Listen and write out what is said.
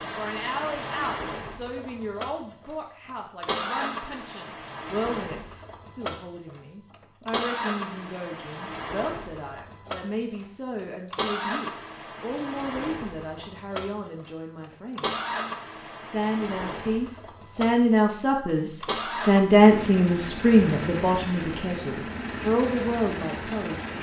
For an hour's out stove in your old block house like one pension. Well then, still cold evening. I reckon you can go, Jim. Well, said I, that may be so, and so be it. All the more reason that I should hurry on and join my friends. Sand in our tea, sand in our suppers, sand dancing in the spring at the bottom of the kettle, for all the world like poetry.